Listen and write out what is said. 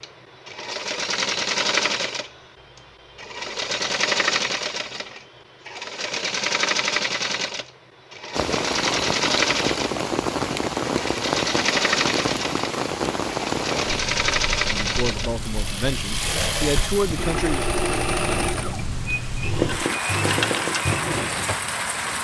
Before the Baltimore Convention, he had toured the country